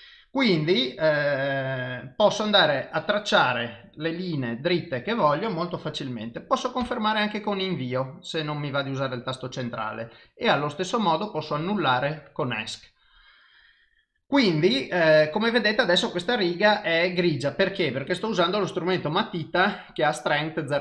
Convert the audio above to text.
Quindi posso andare a tracciare le linee dritte che voglio molto facilmente. Posso confermare anche con invio se non mi va di usare il tasto centrale, e allo stesso modo posso annullare con ESC. Quindi come vedete adesso questa riga è grigia. Perché? Perché sto usando lo strumento matita che ha strength 0,5.